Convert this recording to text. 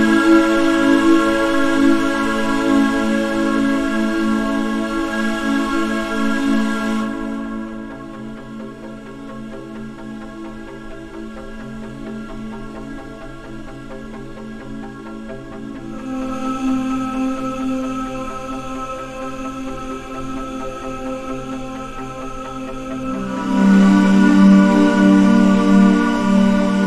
(no speech)